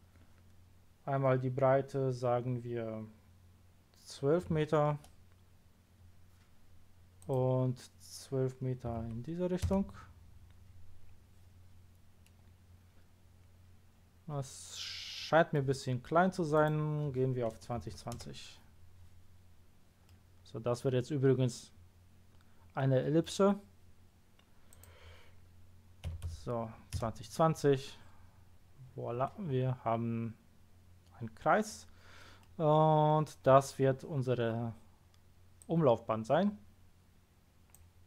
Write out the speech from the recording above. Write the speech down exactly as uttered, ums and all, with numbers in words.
Einmal die Breite, sagen wir zwölf Meter und zwölf Meter in diese Richtung. Das scheint mir ein bisschen klein zu sein. Gehen wir auf zwanzig zwanzig. So, das wird jetzt übrigens eine Ellipse. So, zwanzig zwanzig. Voilà, wir haben einen Kreis. Und das wird unsere Umlaufbahn sein.